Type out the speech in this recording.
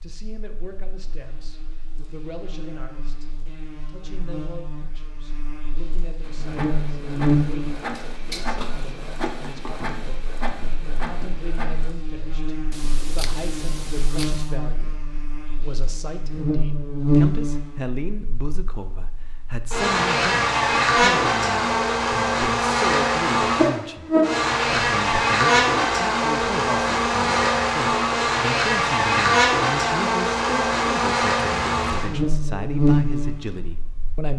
To see him at work on the steps with the relish of an artist, touching them like pictures, looking at them sideways, waiting for contemplating them unfinished, with a high sense of their precious value, was a sight indeed. Countess Helene Bezukhova had suddenly society by his agility. When I